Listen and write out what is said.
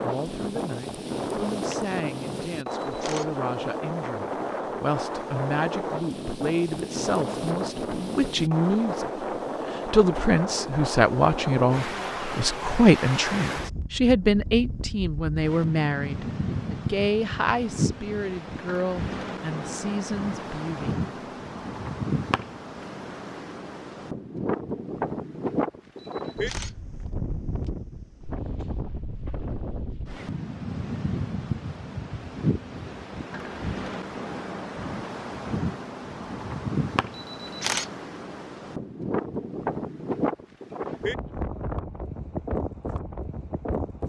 All through the night, women sang and danced before the Raja Indra, whilst a magic lute played of itself the most bewitching music, till the prince, who sat watching it all, was quite entranced. She had been 18 when they were married, a gay, high-spirited girl and seasoned beauty.